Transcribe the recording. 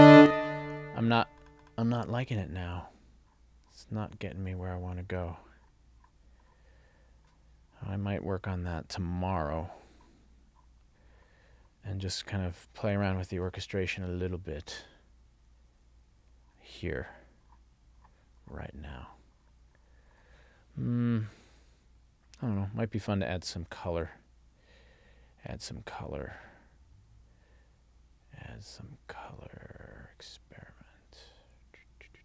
I'm not liking it now. It's not getting me where I want to go. I might work on that tomorrow and just kind of play around with the orchestration a little bit here, right now. I don't know, might be fun to add some color. Experiment.